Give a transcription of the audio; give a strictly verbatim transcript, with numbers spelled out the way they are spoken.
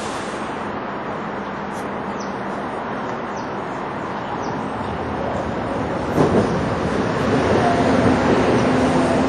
(no speech)